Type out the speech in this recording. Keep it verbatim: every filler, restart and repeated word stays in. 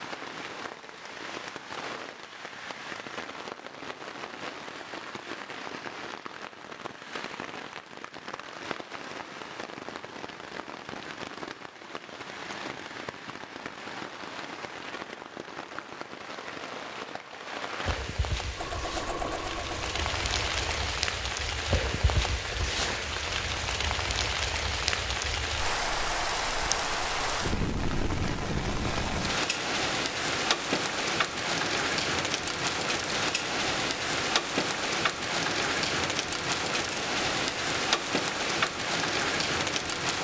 (no speech)